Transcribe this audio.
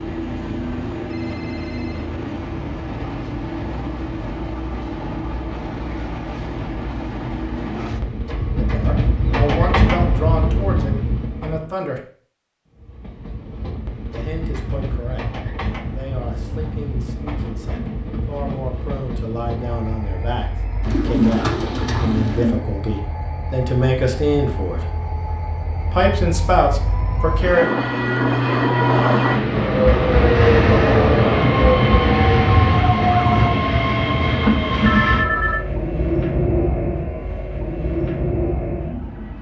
I'll watch the belt drawn towards it in a thunder. The hint is quite correct. They are slinking, sneaking set, far more prone to lie down on their backs and kick out when in difficulty than to make a stand for it. Pipes and spouts for carrier.